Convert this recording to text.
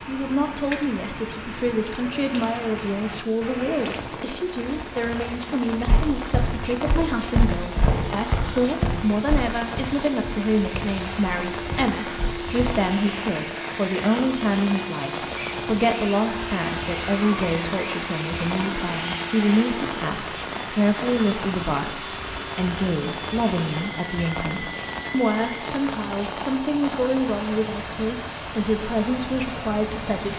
You have not told me yet if you prefer this country admirer of yours to all the world. If you do, there remains for me nothing except to take up my hat and go. S, who, more than ever, is living up to her nickname, Mary, MS, with them he could, for the only time in his life, forget the lost hand that every day tortured him with a new plan. He removed his hat, carefully lifted the bark, and gazed lovingly at the infant. Where, somehow, something was going wrong with Otto, and her presence was required to set it